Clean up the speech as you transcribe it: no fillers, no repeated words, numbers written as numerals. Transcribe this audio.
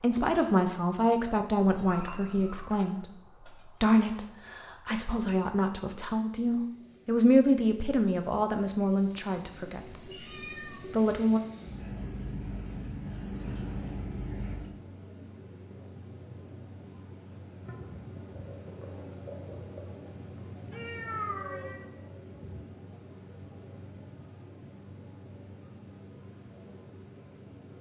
In spite of myself, I expect I went white, for he exclaimed, "Darn it, I suppose I ought not to have told you." It was merely the epitome of all that Miss Moreland tried to forget. The little one...